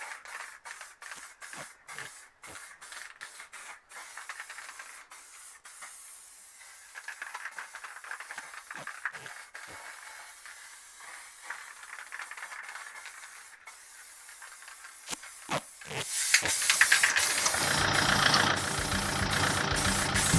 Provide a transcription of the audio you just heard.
(no speech)